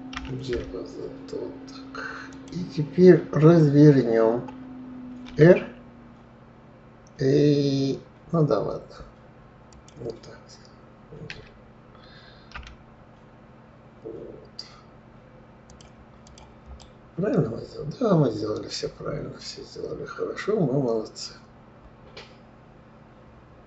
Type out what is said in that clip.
диапазон. Вот так. И теперь развернем R. И ну да, ладно. Вот так. Вот. Правильно мы сделали? Да, мы сделали все правильно, все сделали хорошо, мы молодцы.